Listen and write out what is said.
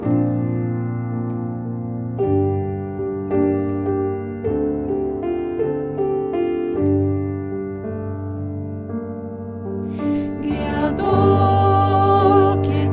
(no speech)